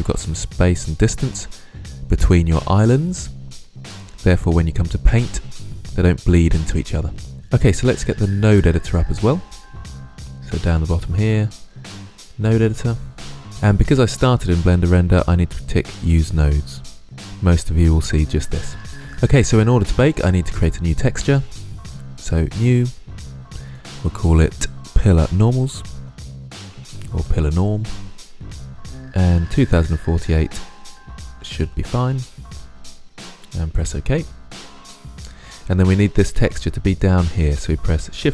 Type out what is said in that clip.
You've got some space and distance between your islands, therefore when you come to paint they don't bleed into each other. Okay, so let's get the node editor up as well. So down the bottom here, node editor, and because I started in Blender Render I need to tick use nodes. Most of you will see just this. Okay, so in order to bake I need to create a new texture, so new, we'll call it pillar normals or pillar norm, and 2048 should be fine, and press OK. And then we need this texture to be down here, so we press Shift